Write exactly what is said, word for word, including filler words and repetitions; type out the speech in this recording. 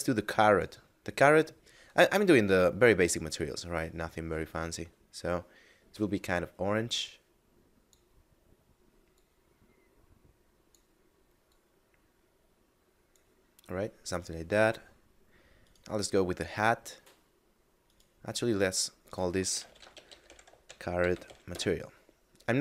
do the carrot. The carrot, I, I'm doing the very basic materials, right? Nothing very fancy. So it will be kind of orange. All right, something like that. I'll just go with the hat. Actually, let's call this carrot material.